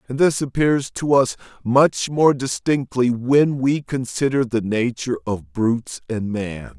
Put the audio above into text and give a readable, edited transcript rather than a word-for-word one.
And this appears to us much more distinctly when we consider the nature of brutes and man.